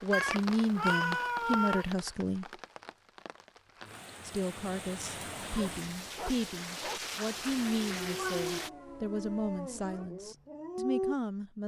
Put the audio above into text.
"What's he mean, then?" he muttered huskily. Still Carcass, peeping. "What he mean, I say?" There was a moment's silence. "May come,